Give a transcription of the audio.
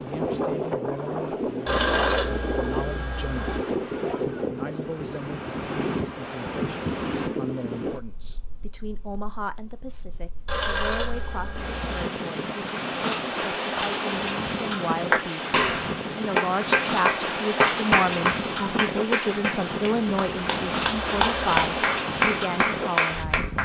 Game stable, relevant, a novel genre with recognizable resemblance of themes and sensations is of fundamental importance. Between Omaha and the Pacific, the railway crosses a territory which is still infested by Indians and wild beasts, and a large tract which the Mormons, after they were driven from Illinois in 1845, began to colonize.